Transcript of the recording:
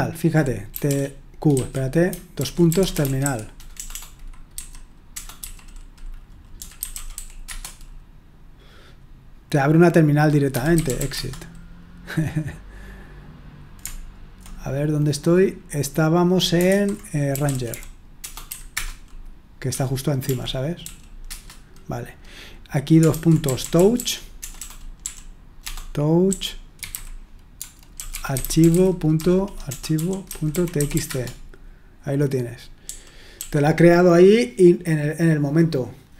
Fíjate, TQ, espérate, 2 puntos, terminal. Te abre una terminal directamente, exit. A ver, ¿dónde estoy? Estábamos en Ranger, que está justo encima, ¿sabes? Vale. Aquí 2 puntos, touch, archivo.txt. Ahí lo tienes. Te lo ha creado ahí en el momento.